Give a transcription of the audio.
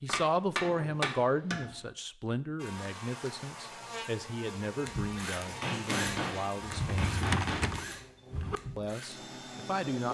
He saw before him a garden of such splendor and magnificence as he had never dreamed of, even in his wildest fancy. Bless, if I do not